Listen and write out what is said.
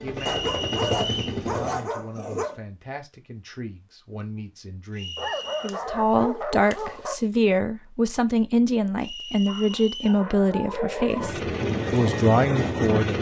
Imagine walking blind to one of those fantastic intrigues one meets in dreams. He was tall, dark, severe, with something Indian-like in the rigid immobility of her face. It was drawing the cord